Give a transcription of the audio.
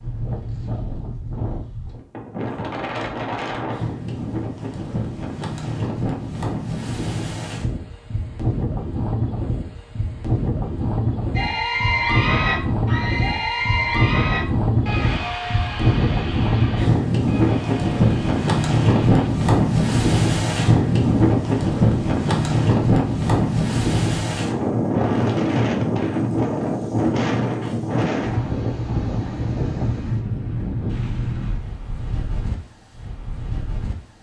(no speech)